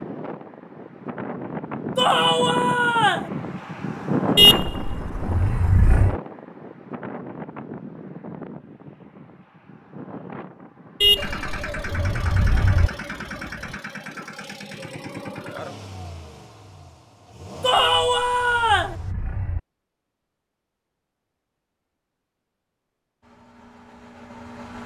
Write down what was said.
Forward!